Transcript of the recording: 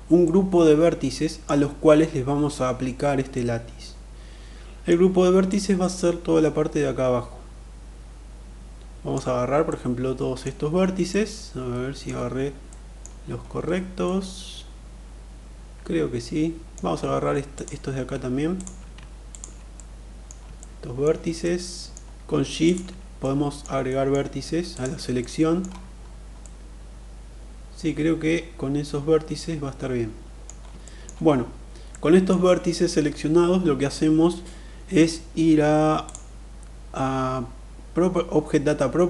un grupo de vértices a los cuales les vamos a aplicar este látiz. El grupo de vértices va a ser toda la parte de acá abajo. Vamos a agarrar, por ejemplo, todos estos vértices. A ver si agarré los correctos. Creo que sí. Vamos a agarrar estos de acá también. Estos vértices. Con Shift podemos agregar vértices a la selección. Sí, creo que con esos vértices va a estar bien. Bueno, con estos vértices seleccionados lo que hacemos es ir a Object Data Properties.